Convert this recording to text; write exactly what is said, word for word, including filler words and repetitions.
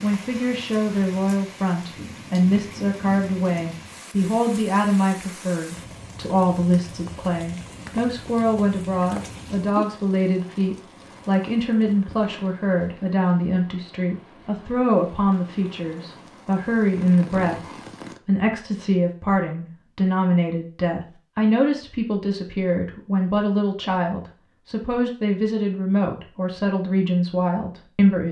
When figures show their royal front, and mists are carved away, behold the atom I preferred to all the lists of clay. No squirrel went abroad, a dog's belated feet, like intermittent plush were heard adown the empty street. A throe upon the features, a hurry in the breath, an ecstasy of parting, denominated death. I noticed people disappeared when but a little child, supposed they visited remote or settled regions wild. Timber